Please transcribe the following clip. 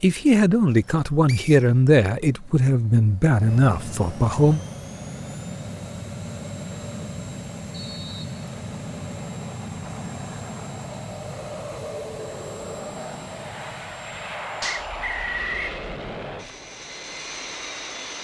If he had only cut one here and there, it would have been bad enough for Pahom.